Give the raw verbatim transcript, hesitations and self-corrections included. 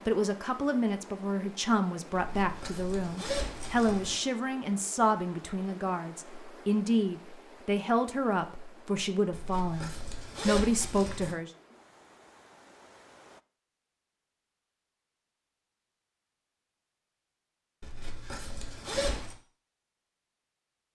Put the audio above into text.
but it was a couple of minutes before her chum was brought back to the room. Helen was shivering and sobbing between the guards. Indeed, they held her up, for she would have fallen. Nobody spoke to her.